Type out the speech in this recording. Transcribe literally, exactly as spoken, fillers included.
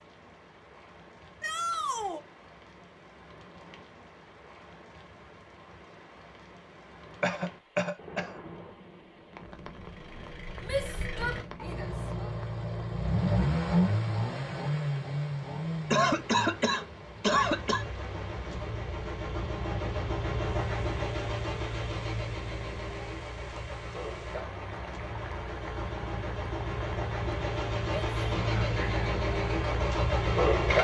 No! Mister Penis.